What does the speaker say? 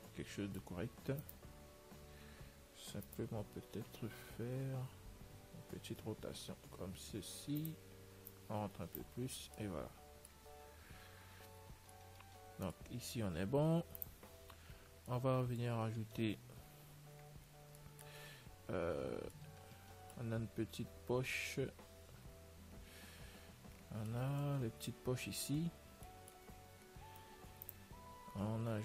quelque chose de correct. Simplement peut-être faire une petite rotation comme ceci. On rentre un peu plus et voilà. Donc ici on est bon. On va venir ajouter on a une petite poche. On a les petites poches ici. On a